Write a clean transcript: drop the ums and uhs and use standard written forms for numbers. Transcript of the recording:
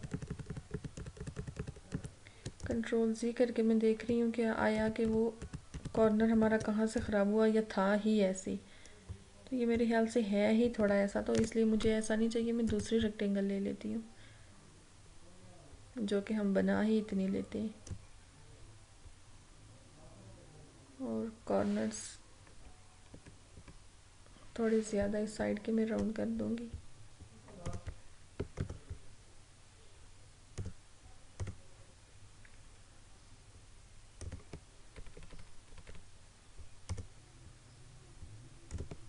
Ctrl+Z करके मैं देख रही हूँ कि आया कि वो कॉर्नर हमारा कहाँ से ख़राब हुआ या था ही ऐसे। तो ये मेरे ख्याल से है ही थोड़ा ऐसा, तो इसलिए मुझे ऐसा नहीं चाहिए, मैं दूसरी रेक्टेंगल ले लेती हूँ जो कि हम बना ही इतनी लेते हैं। और कॉर्नर्स थोड़े ज़्यादा इस साइड के मैं राउंड कर दूँगी।